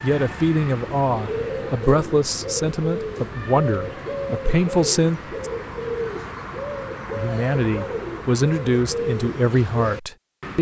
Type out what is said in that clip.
yet a feeling of awe, a breathless sentiment of wonder, a painful sense of humanity was introduced into every heart.